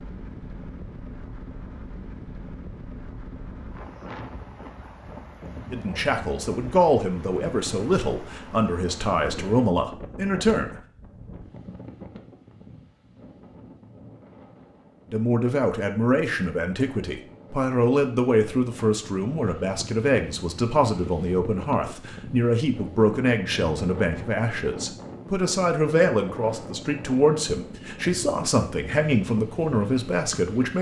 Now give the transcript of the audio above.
Hidden shackles that would gall him, though ever so little, under his ties to Romola. In return, a more devout admiration of antiquity. Pyro led the way through the first room, where a basket of eggs was deposited on the open hearth, near a heap of broken eggshells and a bank of ashes. Put aside her veil and crossed the street towards him. She saw something hanging from the corner of his basket, which made